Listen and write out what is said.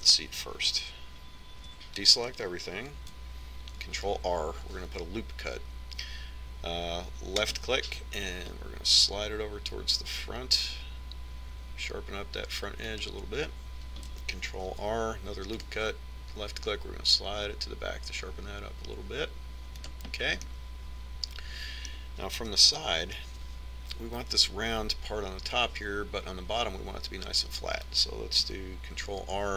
seat first. Deselect everything. Control R. We're going to put a loop cut. Left click, and we're going to slide it over towards the front. Sharpen up that front edge a little bit. Control R, another loop cut. Left click, we're going to slide it to the back to sharpen that up a little bit. Okay. Now from the side, we want this round part on the top here, but on the bottom we want it to be nice and flat. So let's do Control R.